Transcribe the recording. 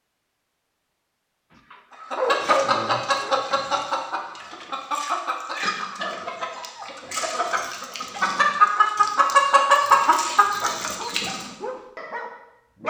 (no speech)